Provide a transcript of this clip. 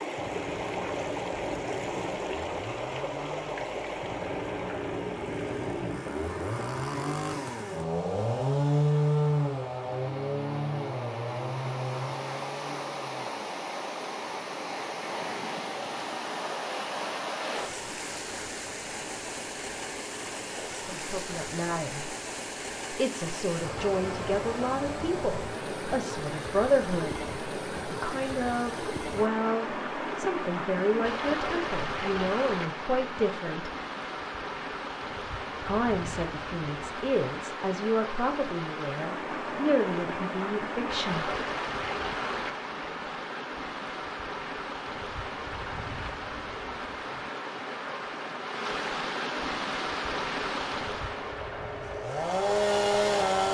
Coconut Naya. It's a sort of join together a lot of people, a sort of brotherhood, kind of, well, something very like your temple, you know, and quite different. Time, said the Phoenix, is, as you are probably aware, merely a convenient fiction.